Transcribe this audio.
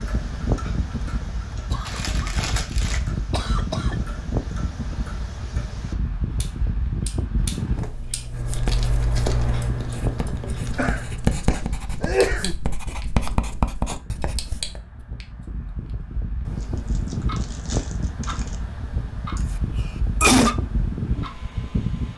(no speech)